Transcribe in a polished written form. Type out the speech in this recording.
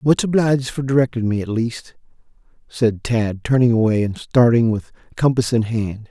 "Much obliged for directing me, at least," said Tad, turning away and starting with compass in hand.